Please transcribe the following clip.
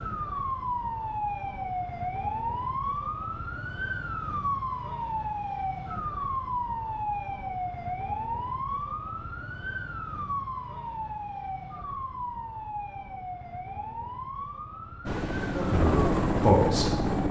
Focus.